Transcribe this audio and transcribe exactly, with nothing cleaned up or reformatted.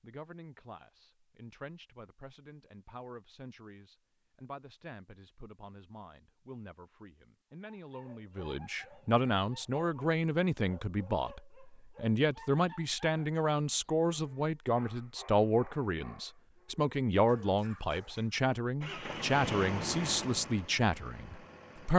The governing class, entrenched by the precedent and power of centuries, and by the stamp it has put upon his mind, will never free him. In many a lonely village, not an ounce nor a grain of anything could be bought, and yet there might be standing around scores of white-garmented, stalwart Koreans, smoking yard-long pipes and chattering, chattering, ceaselessly chattering,